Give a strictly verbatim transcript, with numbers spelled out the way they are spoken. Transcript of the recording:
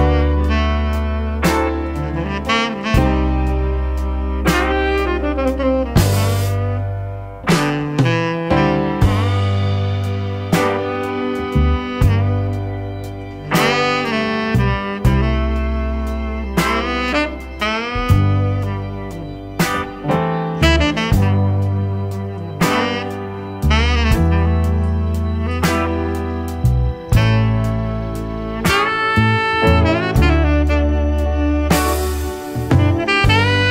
(no speech)